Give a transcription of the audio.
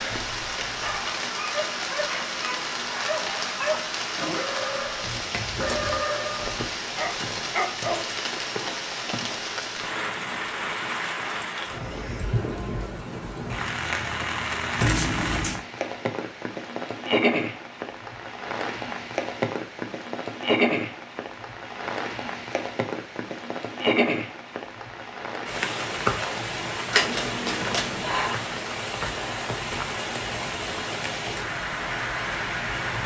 (no speech)